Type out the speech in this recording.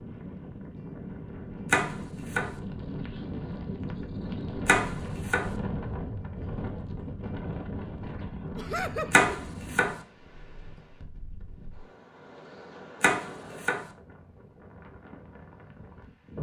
(no speech)